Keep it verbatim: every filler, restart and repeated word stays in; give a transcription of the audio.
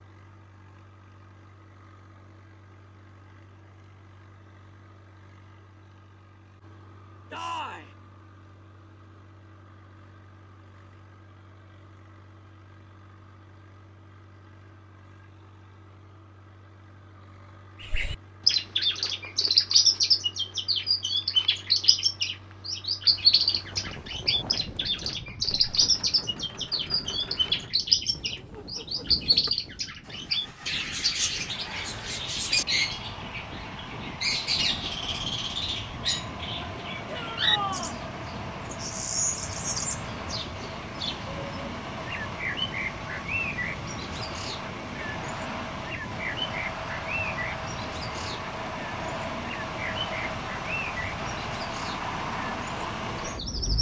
Die!